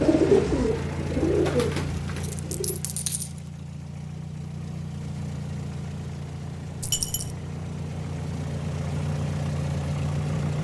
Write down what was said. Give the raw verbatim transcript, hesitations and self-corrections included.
(no speech)